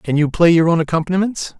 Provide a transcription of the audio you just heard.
Can you play your own accompaniments?